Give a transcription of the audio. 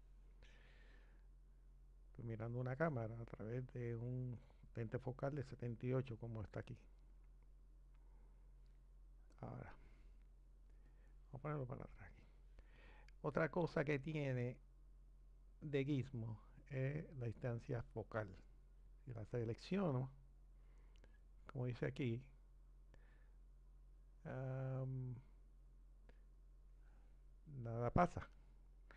Estoy mirando una cámara a través de un lente focal de 78 como está aquí. Ahora vamos a ponerlo para atrás aquí. Otra cosa que tiene de Gizmo es la distancia focal. Si la selecciono, como dice aquí, nada pasa.